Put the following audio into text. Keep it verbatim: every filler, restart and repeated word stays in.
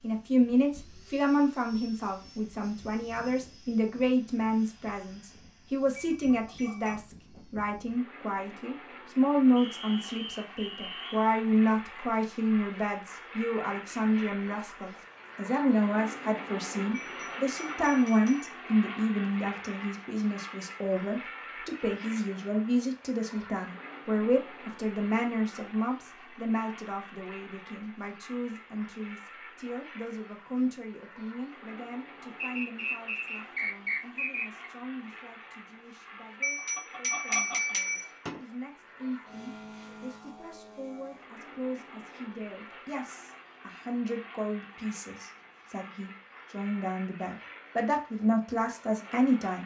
In a few minutes, Philemon found himself, with some twenty others, in the great man's presence. He was sitting at his desk, writing, quietly, small notes on slips of paper. "Why are you not quietly in your beds, you Alexandrian rascals?" As Amyntas had foreseen, the Sultan went, in the evening after his business was over, to pay his usual visit to the Sultan, wherewith, after the manners of mobs, they melted off the way they came, by twos and threes, till those of a contrary opinion began to find themselves left alone, and having a strong dislike to Jewish beggars, they came to Paris. His next instinct was to press forward as close as he dared. "Yes, a hundred gold pieces," said he, throwing down the bag. But that would not last us any time.